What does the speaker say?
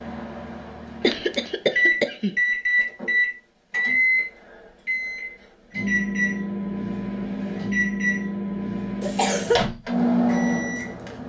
(no speech)